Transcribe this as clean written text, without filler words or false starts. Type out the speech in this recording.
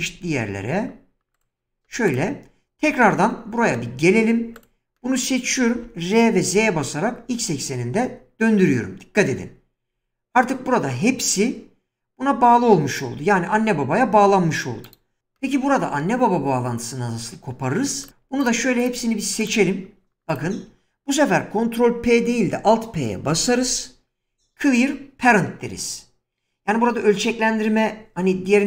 çeşitli yerlere. Şöyle tekrardan buraya bir gelelim. Bunu seçiyorum. R ve Z'ye basarak X ekseninde döndürüyorum. Dikkat edin. Artık burada hepsi buna bağlı olmuş oldu. Yani anne babaya bağlanmış oldu. Peki burada anne baba bağlantısını nasıl koparırız? Bunu da şöyle hepsini bir seçelim. Bakın bu sefer Ctrl P değil de Alt P'ye basarız. Clear Parent deriz. Yani burada ölçeklendirme hani diğer